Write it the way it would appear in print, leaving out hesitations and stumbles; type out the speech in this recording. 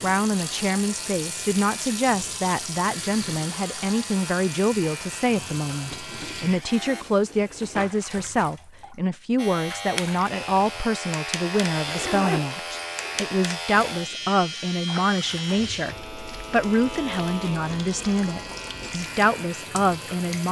frown on the chairman's face did not suggest that that gentleman had anything very jovial to say at the moment, and the teacher closed the exercises herself in a few words that were not at all personal to the winner of the spelling match. It was doubtless of an admonishing nature, but Ruth and Helen did not understand it. It was doubtless of an